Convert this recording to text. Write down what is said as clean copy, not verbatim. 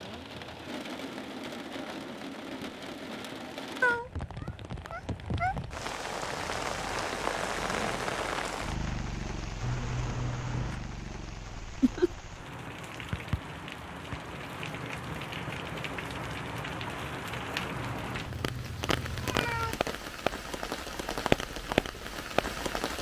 (no speech)